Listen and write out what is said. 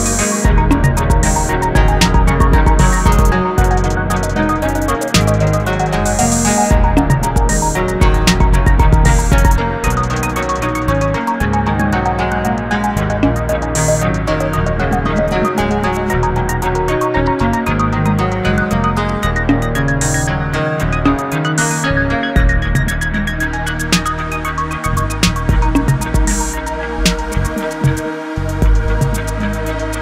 (no speech)